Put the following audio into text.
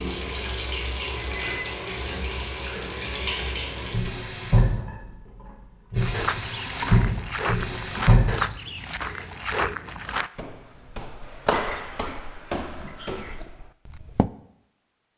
(no speech)